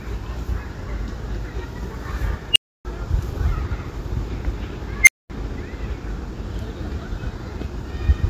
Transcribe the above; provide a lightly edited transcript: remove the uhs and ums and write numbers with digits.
(no speech)